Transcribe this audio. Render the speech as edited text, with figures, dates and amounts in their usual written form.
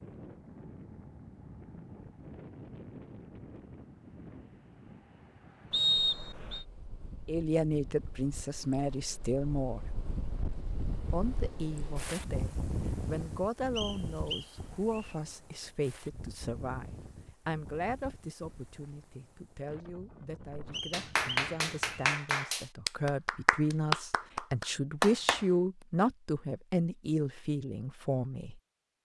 Alienated Princess Mary still more. On the eve of the day, when God alone knows who of us is fated to survive, I'm glad of this opportunity to tell you that I regret the misunderstandings that occurred between us and should wish you not to have any ill feeling for me.